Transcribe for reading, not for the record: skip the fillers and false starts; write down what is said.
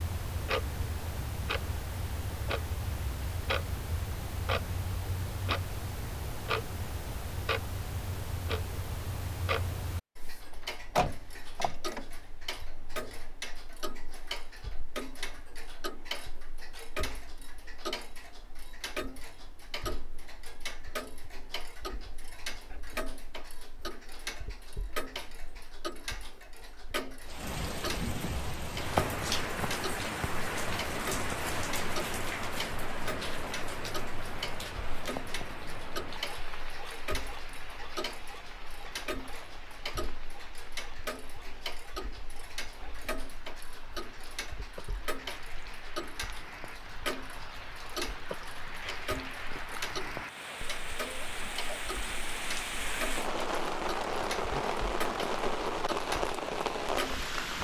(no speech)